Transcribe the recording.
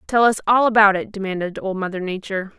Tell us all about it, demanded Old Mother Nature.